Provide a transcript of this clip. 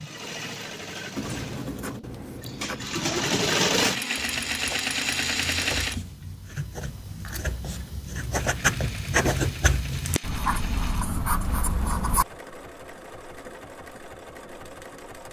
(no speech)